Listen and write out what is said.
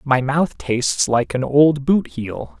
My mouth tastes like an old boot heel.